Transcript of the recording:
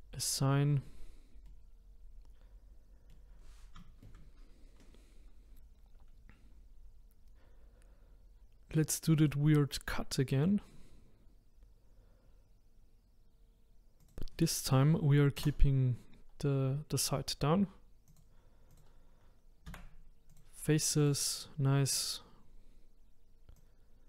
assign let's do that weird cut again. But this time we are keeping the side down. Faces, nice.